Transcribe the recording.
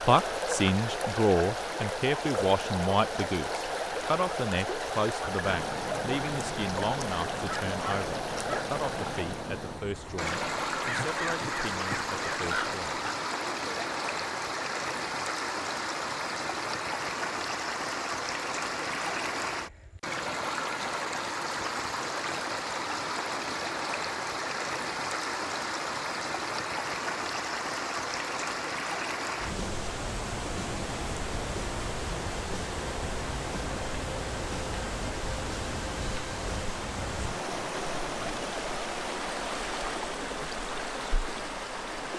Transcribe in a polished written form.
Pluck, singe, draw and carefully wash and wipe the goose. Cut off the neck close to the back, leaving the skin long enough to turn over. Cut off the feet at the first joint and separate the pinions at the first joint.